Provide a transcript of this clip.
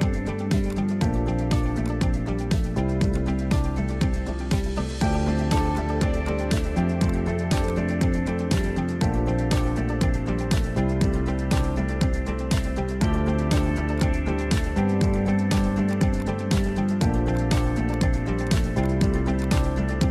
(no speech)